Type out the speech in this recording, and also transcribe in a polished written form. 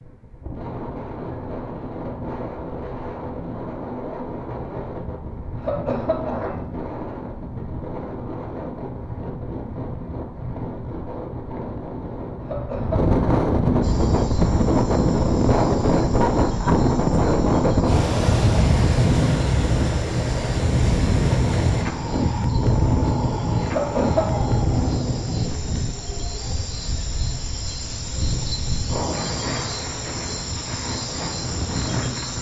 (no speech)